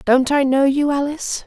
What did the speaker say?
Don't I know you, Alice?